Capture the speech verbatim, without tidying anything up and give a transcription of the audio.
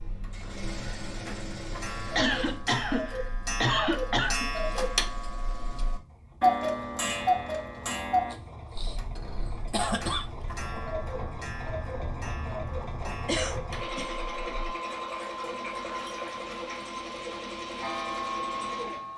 (no speech)